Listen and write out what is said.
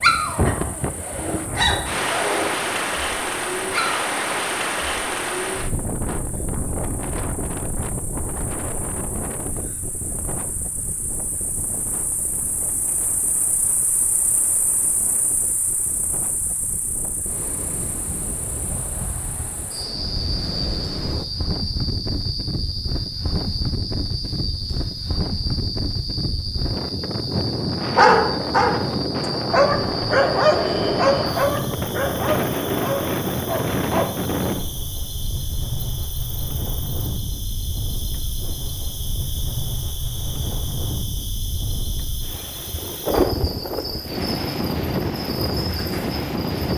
(no speech)